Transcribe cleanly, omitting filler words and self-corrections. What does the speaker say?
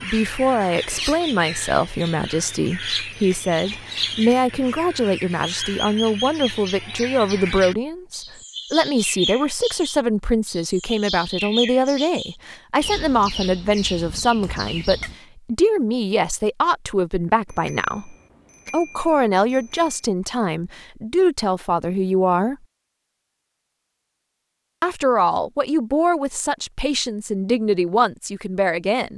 "Before I explain myself, Your Majesty," he said, "may I congratulate Your Majesty on your wonderful victory over the Brodians? Let me see, there were 6 or 7 princes who came about it only the other day. I sent them off on adventures of some kind, but, dear me, yes, they ought to have been back by now. Oh, Coronel, you're just in time. Do tell Father who you are." "After all, what you bore with such patience and dignity once, you can bear again.